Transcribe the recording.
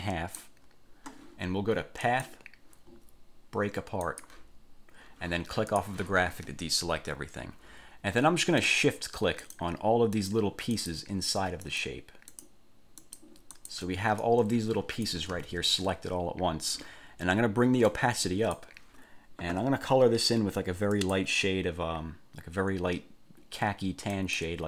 half, and we'll go to Path, Break Apart, and then click off of the graphic to deselect everything. And then I'm just going to shift click on all of these little pieces inside of the shape. So we have all of these little pieces right here selected all at once. And I'm going to bring the opacity up, and I'm going to color this in with like a very light shade of like a very light khaki tan shade,